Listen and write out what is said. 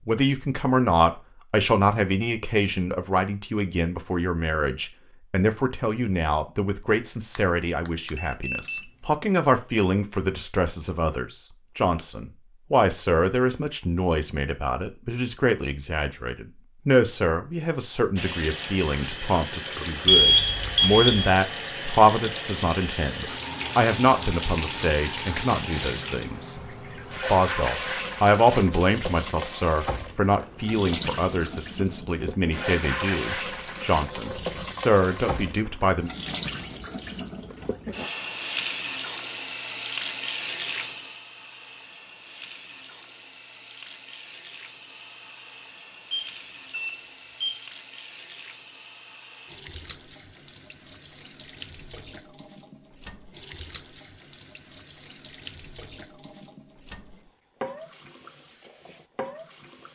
Whether you can come or not, I shall not have any occasion of writing to you again before your marriage, and therefore tell you now that with great sincerity I wish you happiness. Talking of our feeling for the distresses of others. Johnson. Why, sir, there is much noise made about it, but it is greatly exaggerated. No, sir, we have a certain degree of feeling to prompt us to do good. More than that, Providence does not intend. I have not been upon the stage, and cannot do those things. Boswell. I have often blamed myself, sir, for not feeling for others as sensibly as many say they do. Johnson. Sir, don't be duped by them.